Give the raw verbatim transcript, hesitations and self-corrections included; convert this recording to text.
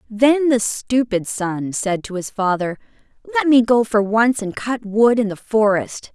Then the stupid son said to his father, "Let me go for once and cut wood in the forest."